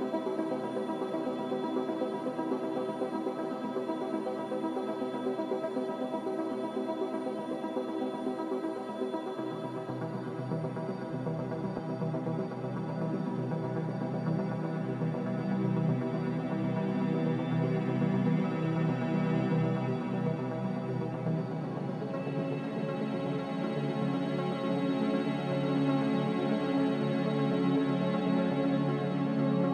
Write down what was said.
(no speech)